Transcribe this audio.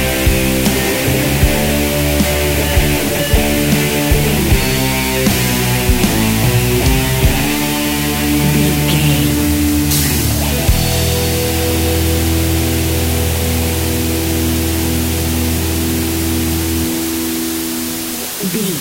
(no speech)